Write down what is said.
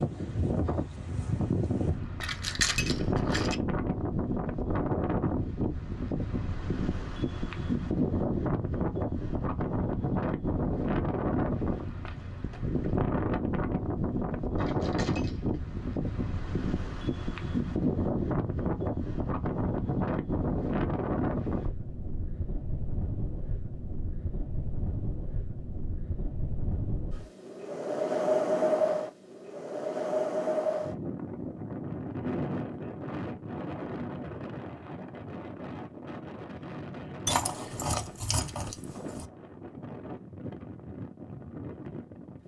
(no speech)